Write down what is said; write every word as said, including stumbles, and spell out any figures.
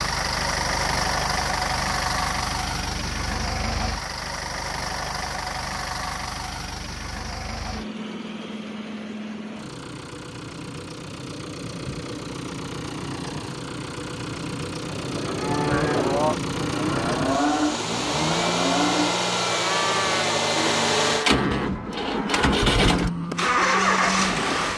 (no speech)